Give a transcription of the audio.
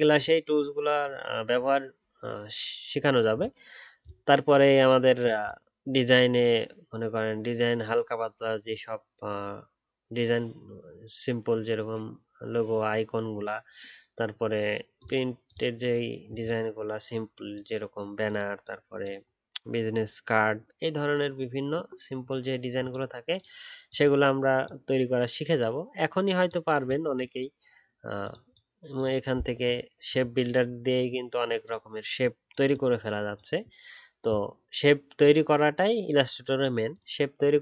ক্লাসে এই টুলসগুলোর ব্যবহার শেখানো যাবে। তারপরে আমাদের ডিজাইনে মনে করেন ডিজাইন হালকা পাতলা যেসব ডিজাইন সিম্পল যেরকম লোগো আইকনগুলা, তারপরে প্রিন্টের যেই ডিজাইনগুলা সিম্পল যেরকম ব্যানার, তারপরে বিজনেস কার্ড, এই ধরনের বিভিন্ন সিম্পল যে ডিজাইনগুলো থাকে সেগুলো আমরা তৈরি করা শিখে যাব। এখনই হয়তো পারবেন অনেকেই, এখান থেকে শেপ বিল্ডার দিয়ে কিন্তু অনেক রকমের শেপ তৈরি করে ফেলা যাচ্ছে। তো শেপ তৈরি করাটাই ইলাস্ট্রেটরের মেন। শেপ তৈরি